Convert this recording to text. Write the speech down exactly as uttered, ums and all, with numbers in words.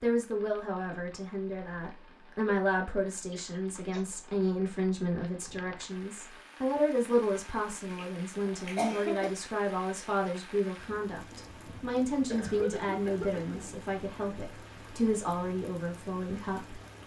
There was the will, however, to hinder that, and my loud protestations against any infringement of its directions. I uttered as little as possible against Linton, nor did I describe all his father's brutal conduct, my intentions being to add no bitterness, if I could help it, to his already overflowing cup.